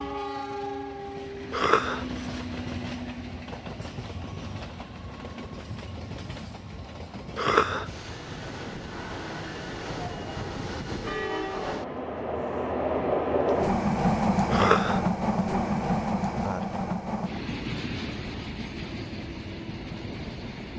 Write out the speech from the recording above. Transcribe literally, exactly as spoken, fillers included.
(no speech)